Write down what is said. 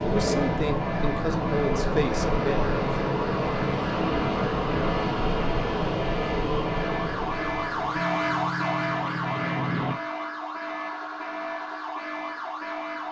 There was something in Cousin Helen's face again.